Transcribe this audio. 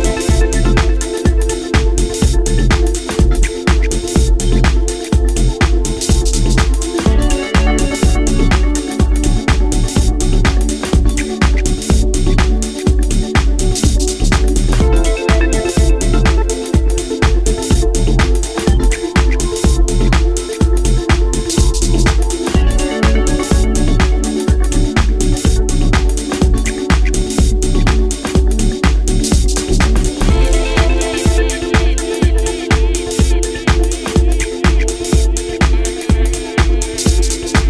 (no speech)